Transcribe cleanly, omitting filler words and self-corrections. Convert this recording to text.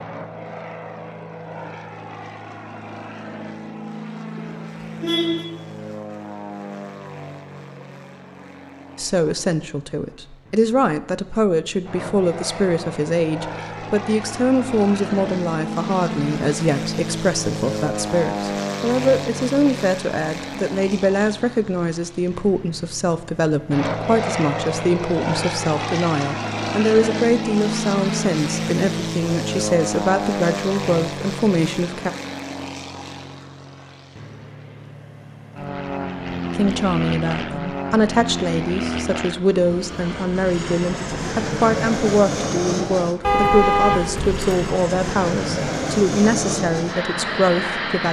So essential to it. It is right that a poet should be full of the spirit of his age, but the external forms of modern life are hardly, as yet, expressive of that spirit. However, it is only fair to add that Lady Bellairs recognises the importance of self-development quite as much as the importance of self-denial, and there is a great deal of sound sense in everything that she says about the gradual growth and formation of character. Nothing charming about them. Unattached ladies, such as widows and unmarried women, have quite ample work to do in the world for the good of others to absorb all their powers. Absolutely necessary that its growth, development,